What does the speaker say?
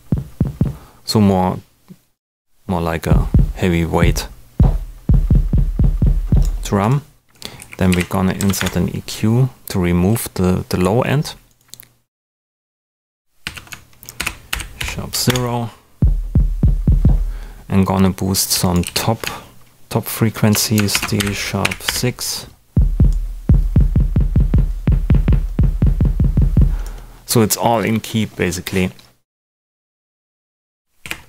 So more like a heavyweight drum. Then we're gonna insert an EQ to remove the low end. Sharp 0. I'm gonna boost some top frequencies, D sharp 6. So it's all in keep basically.